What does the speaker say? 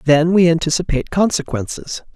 Then we anticipate consequences.